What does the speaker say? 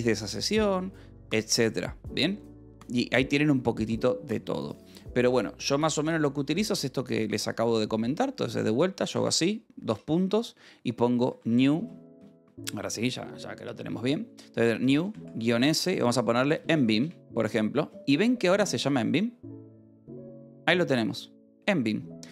de esa sesión, etcétera. Bien, y ahí tienen un poquitito de todo. Pero bueno, yo más o menos lo que utilizo es esto que les acabo de comentar. Entonces de vuelta yo hago así, 2 puntos y pongo new. Ahora sí, ya que lo tenemos bien. Entonces new, -s, y vamos a ponerle NBeam, por ejemplo. Y ven que ahora se llama NBeam. Ahí lo tenemos, NBeam.